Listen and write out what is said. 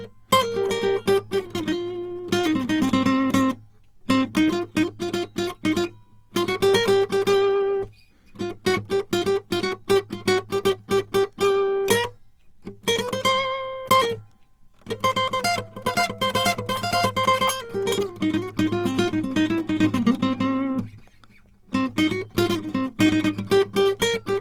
(no speech)